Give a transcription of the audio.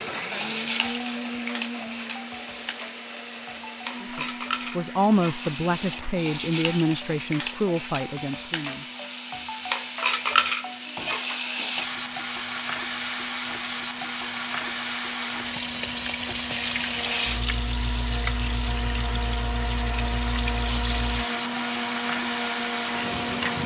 Was almost the blackest page in the administration's cruel fight against women.